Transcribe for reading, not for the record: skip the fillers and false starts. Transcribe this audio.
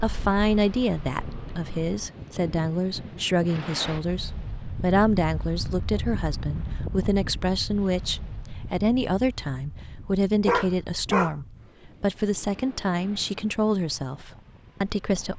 "A fine idea, that of his," said Danglars, shrugging his shoulders. Madame Danglars looked at her husband with an expression which, at any other time, would have indicated a storm, but for the second time she controlled herself. "Monte Cristo